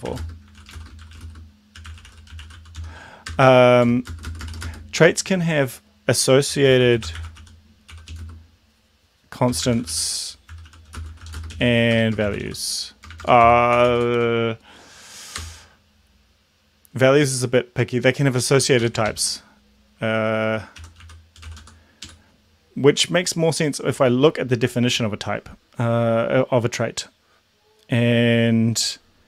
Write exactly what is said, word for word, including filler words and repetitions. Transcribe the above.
Um, traits can have associated constants and values. Uh, values is a bit picky. They can have associated types. Uh, which makes more sense if I look at the definition of a type, uh, of a trait. And